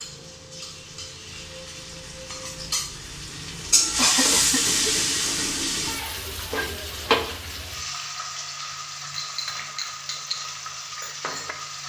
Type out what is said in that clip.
(no speech)